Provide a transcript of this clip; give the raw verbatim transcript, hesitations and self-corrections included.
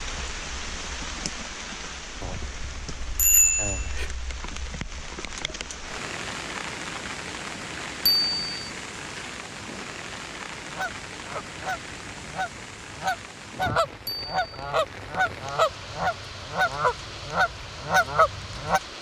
(no speech)